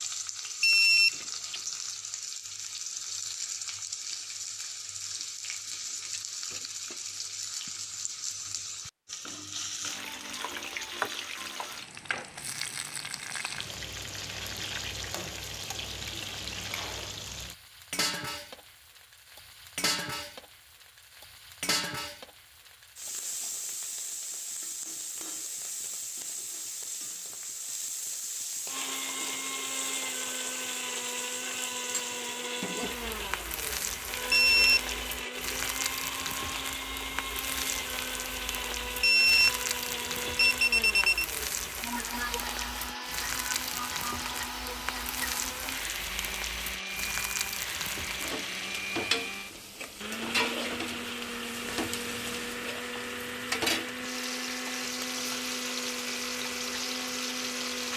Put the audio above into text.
(no speech)